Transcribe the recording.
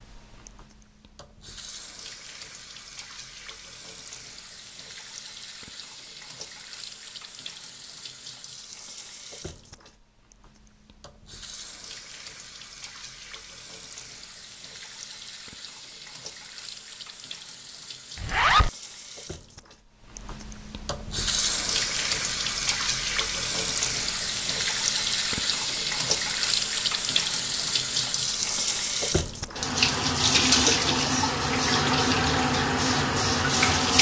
(no speech)